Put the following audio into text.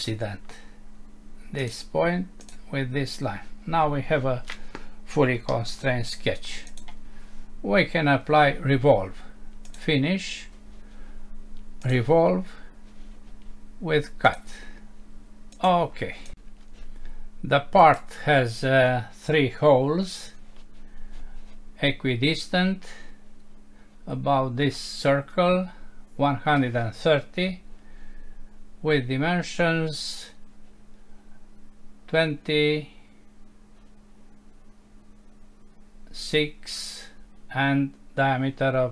see that this point with this line. Now we have a fully constrained sketch. We can apply revolve, finish, revolve with cut. Okay, the part has 3 holes, equidistant, about this circle, 130, with dimensions 26 and diameter of